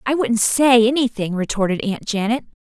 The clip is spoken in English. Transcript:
I wouldn't say anything, retorted Aunt Janet.